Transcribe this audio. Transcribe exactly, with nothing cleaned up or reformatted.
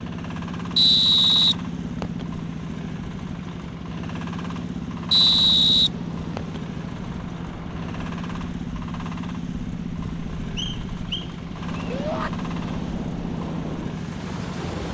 (no speech)